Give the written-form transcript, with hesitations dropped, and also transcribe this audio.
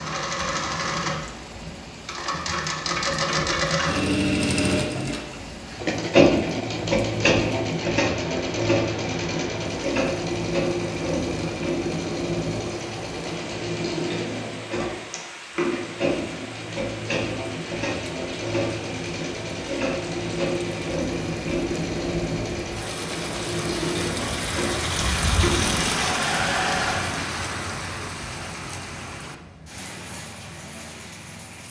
(no speech)